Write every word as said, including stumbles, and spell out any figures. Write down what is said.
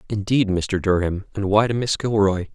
Indeed, Mister Durham, and why to Miss Gilroy?